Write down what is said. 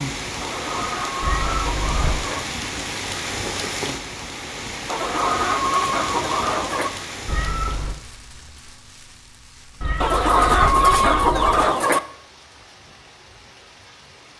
(no speech)